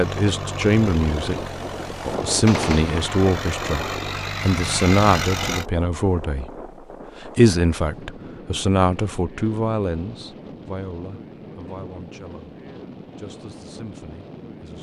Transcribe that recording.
is to chamber music, the symphony is to orchestra, and the sonata to the pianoforte, is in fact a sonata for 2 violins, viola, and violoncello, just as the symphony is a